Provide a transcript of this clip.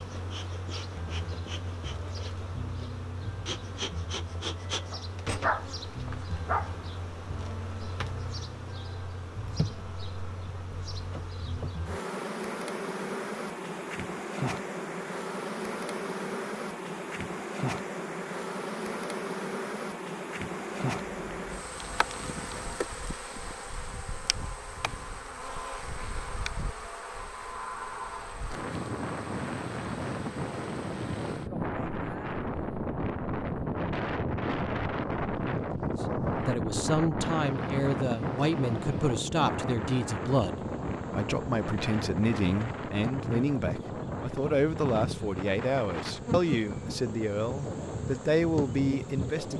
That it was some time ere the white men could put a stop to their deeds of blood. I dropped my pretense at knitting, and, leaning back, I thought over the last 48 hours. "Tell you," said the Earl, "that they will be investigated."